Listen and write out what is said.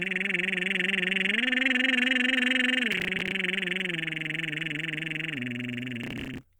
(no speech)